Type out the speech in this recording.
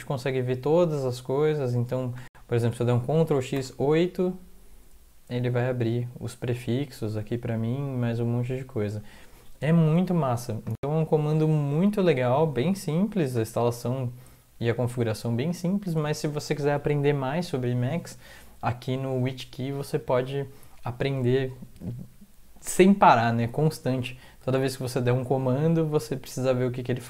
gente consegue ver todas as coisas. Então, por exemplo, se eu der um Ctrl X 8, ele vai abrir os prefixos aqui para mim, mais um monte de coisa. É muito massa. Então é um comando muito legal, bem simples, a instalação e a configuração bem simples, mas se você quiser aprender mais sobre Emacs, aqui no Wikey você pode aprender sem parar, né? Constante. Toda vez que você der um comando, você precisa ver o que ele